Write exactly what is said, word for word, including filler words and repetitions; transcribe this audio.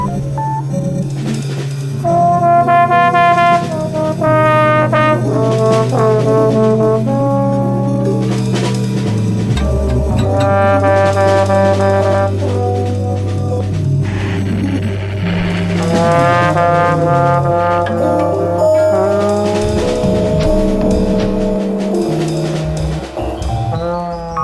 (no speech)